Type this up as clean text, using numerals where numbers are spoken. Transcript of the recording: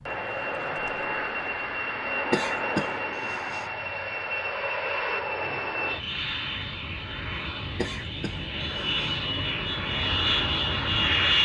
(no speech)